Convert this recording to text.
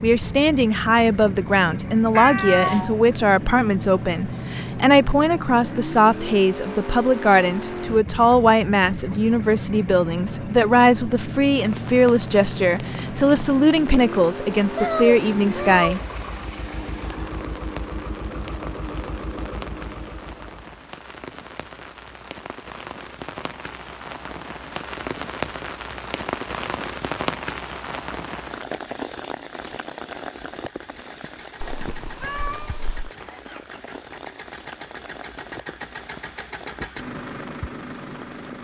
We are standing high above the ground in the loggia into which our apartments open, and I point across the soft haze of the public gardens to a tall white mass of university buildings that rise with a free and fearless gesture to lift saluting pinnacles against the clear evening sky.